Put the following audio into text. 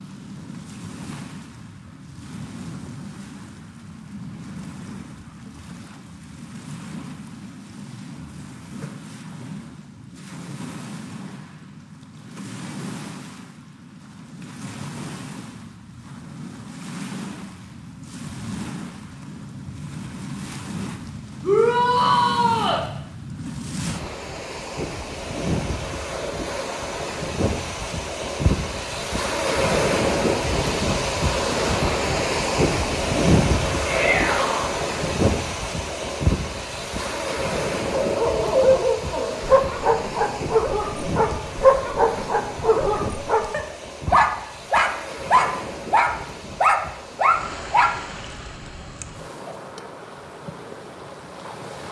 (no speech)